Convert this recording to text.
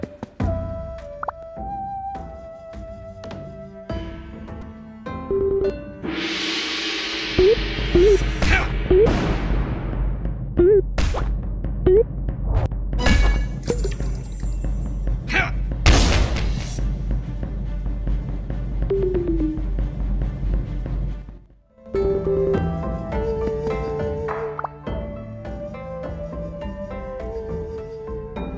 (no speech)